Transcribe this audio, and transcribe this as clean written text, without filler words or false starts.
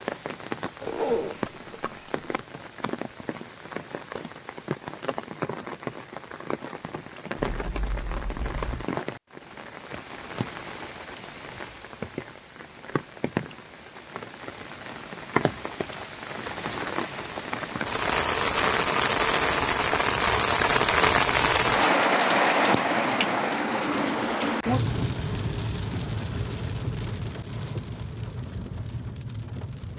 (no speech)